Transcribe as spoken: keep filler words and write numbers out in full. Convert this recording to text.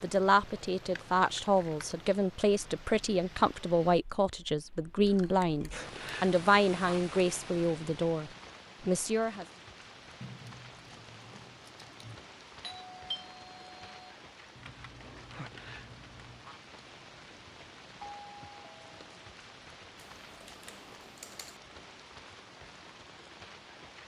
The dilapidated thatched hovels had given place to pretty and comfortable white cottages with green blinds and a vine hanging gracefully over the door. Monsieur had...